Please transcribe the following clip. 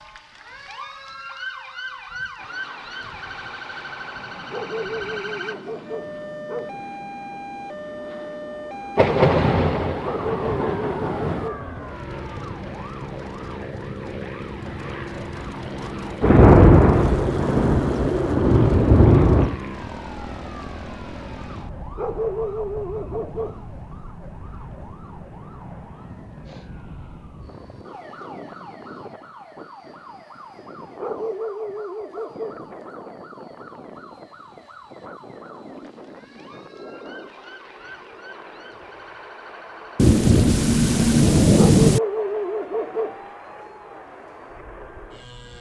(no speech)